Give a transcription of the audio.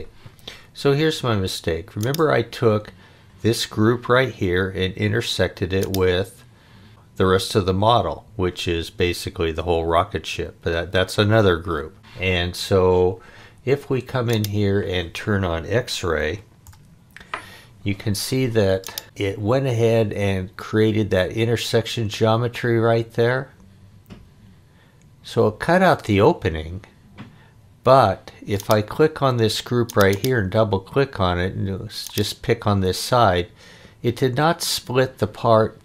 So here's my mistake. Remember, I took this group right here and intersected it with the rest of the model, which is basically the whole rocket ship. But that's another group. And so if we come in here and turn on X-ray, you can see that it went ahead and created that intersection geometry right there. So it cut out the opening, but if I click on this group right here and double click on it and just pick on this side, it did not split the part